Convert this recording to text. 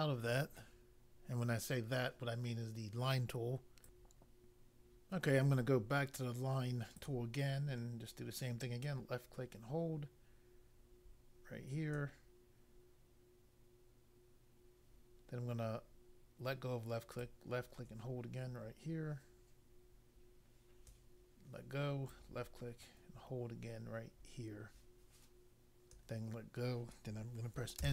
out of that. And when I say that, what I mean is the line tool. Okay, I'm going to go back to the line tool again and just do the same thing again. Left click and hold right here. Then I'm going to let go of left click and hold again right here. Let go, left click and hold again right here. Then let go. Then I'm going to press Enter.